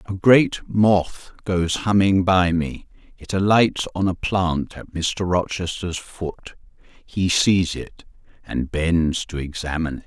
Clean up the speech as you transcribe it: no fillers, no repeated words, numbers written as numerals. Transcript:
A great moth goes humming by me. It alights on a plant at Mr. Rochester's foot. He sees it and bends to examine